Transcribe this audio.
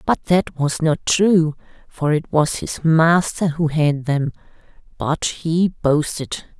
But that was not true, for it was his master who had them. But he boasted